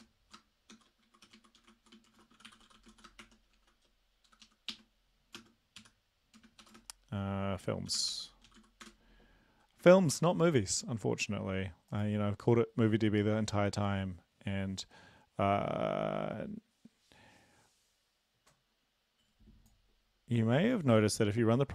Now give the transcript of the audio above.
Films, not movies, unfortunately. I've called it MovieDB the entire time, and you may have noticed that if you run the